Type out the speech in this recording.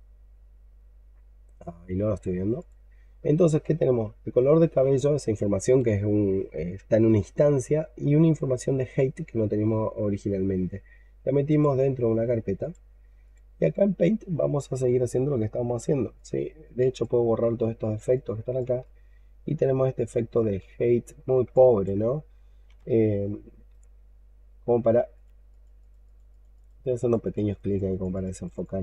Ahí no lo estoy viendo. Entonces, ¿qué tenemos? El color de cabello, esa información que está en una instancia, y una información de height que no teníamos originalmente. La metimos dentro de una carpeta. Y acá en Paint vamos a seguir haciendo lo que estábamos haciendo, ¿sí? De hecho, puedo borrar todos estos efectos que están acá. Y tenemos este efecto de height muy pobre, ¿no? Como para... Estoy haciendo pequeños clics ahí como para desenfocar.